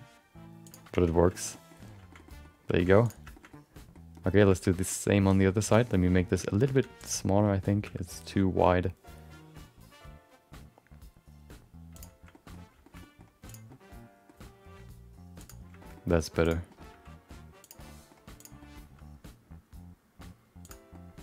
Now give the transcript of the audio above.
But it works. There you go. Okay, let's do the same on the other side. Let me make this a little bit smaller, I think. It's too wide. That's better.